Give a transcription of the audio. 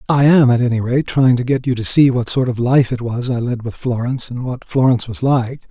I am, at any rate, trying to get you to see what sort of life it was I led with Florence and what Florence was like.